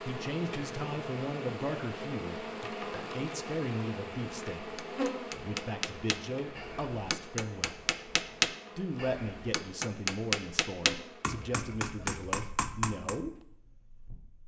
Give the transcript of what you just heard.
He changed his tie for one of a darker hue. Ain't sparing me of a beefsteak. Reach back to bid Joe a last farewell. Do let me get you something more in this form, suggested Mr. Bigelow. No?